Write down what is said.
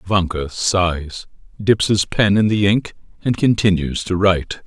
Vanka sighs, dips his pen in the ink, and continues to write.